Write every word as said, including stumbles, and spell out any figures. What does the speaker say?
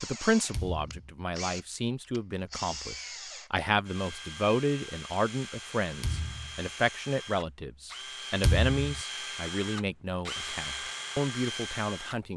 but the principal object of my life seems to have been accomplished. I have the most devoted and ardent of friends and affectionate relatives, and of enemies I really make no account. My own beautiful town of Huntington